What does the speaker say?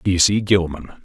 E.C. Gilman.